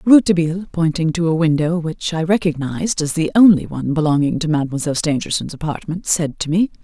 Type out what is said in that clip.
Rouletabille, pointing to a window which I recognized as the only one belonging to Mademoiselle Stangerson's apartment, said to me,